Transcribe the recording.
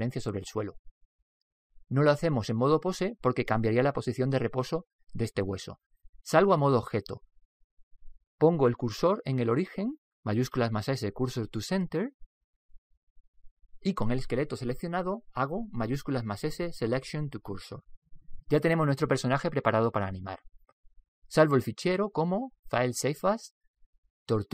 sobre el suelo. No lo hacemos en modo pose porque cambiaría la posición de reposo de este hueso. Salgo a modo objeto. Pongo el cursor en el origen, mayúsculas más S, cursor to center, y con el esqueleto seleccionado hago mayúsculas más S, selection to cursor. Ya tenemos nuestro personaje preparado para animar. Salvo el fichero como file save as, tortuga.